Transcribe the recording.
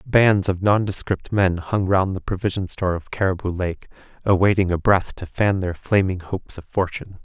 Bands of nondescript men hung round the provision store of Caribou Lake, awaiting a breath to fan their flaming hopes of fortune.